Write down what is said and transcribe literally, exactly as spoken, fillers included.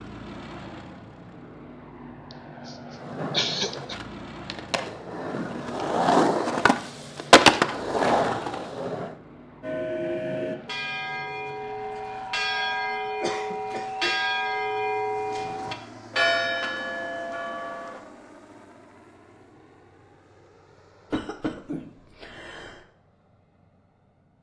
(no speech)